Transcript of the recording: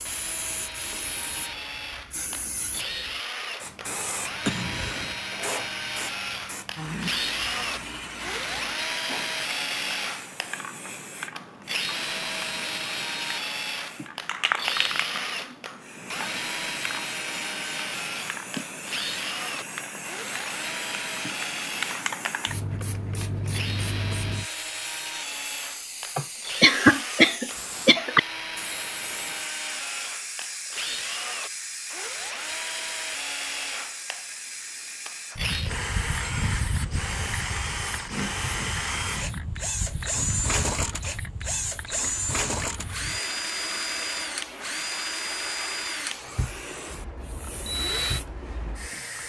(no speech)